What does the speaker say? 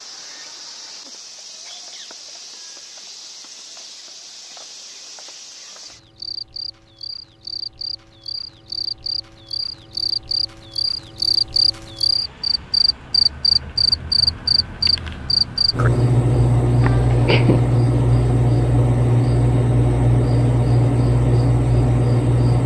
(no speech)